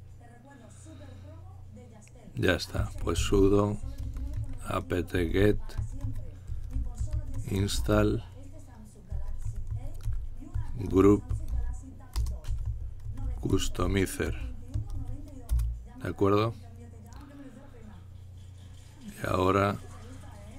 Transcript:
Ya está, pues sudo apt-get install group customizer, ¿de acuerdo? Y ahora